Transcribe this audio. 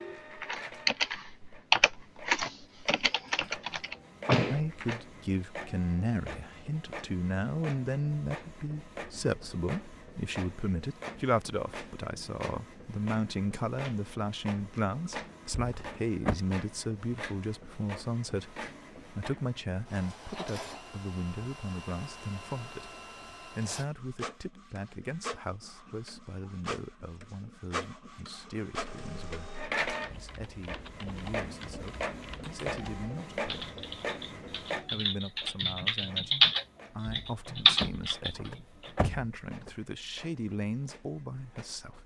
I could give Canary a hint or two now, and then that would be serviceable, if she would permit it. She laughed it off, but I saw the mounting colour and the flashing glance. A slight haze made it so beautiful just before sunset. I took my chair and put it out of the window upon the grass, then followed it, and sat with it tipped back against the house, close by the window of one of those mysterious rooms where Miss Etty amused herself. Miss Etty did not. Having been up for some hours, I imagine, I often see Miss Etty cantering through the shady lanes all by herself.